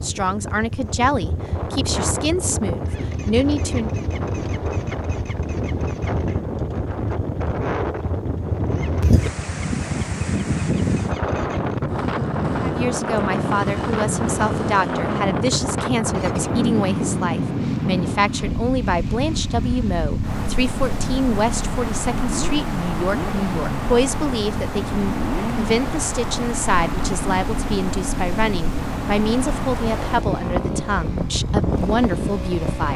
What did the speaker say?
Strong's Arnica Jelly keeps your skin smooth. No need to... Years ago, my father, who was himself a doctor, had a vicious cancer that was eating away his life. Manufactured only by Blanche W. Moe, 314 West 42nd Street, New York, New York. Boys believe that they can prevent the stitch in the side, which is liable to be induced by running, by means of holding a pebble under the tongue. A wonderful beautifier.